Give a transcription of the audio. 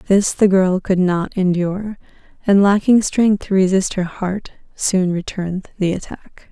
This the girl could not endure, and lacking strength to resist, her heart soon returned the attack.